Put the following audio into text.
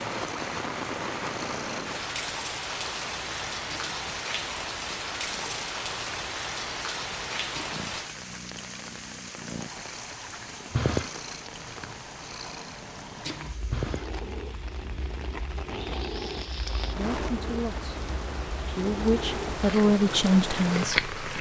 Welcome to Lot, two of which have already changed hands.